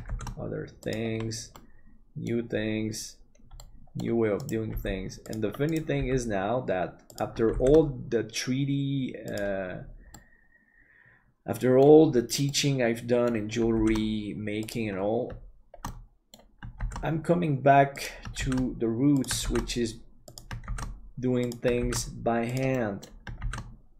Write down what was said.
other things, new way of doing things. And the funny thing is now that after all the treaty, after all the teaching I've done in jewelry making and all, I'm coming back to the roots, which is doing things by hand.